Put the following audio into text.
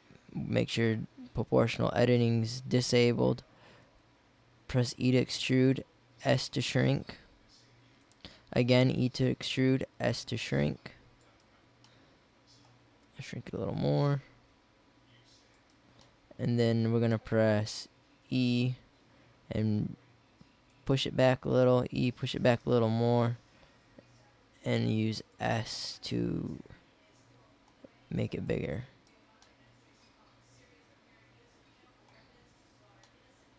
make sure proportional editing is disabled. Press E to extrude, S to shrink. Again, E to extrude, S to shrink. Shrink it a little more. And then we're going to press E and push it back a little. E, push it back a little more. And use S to make it bigger.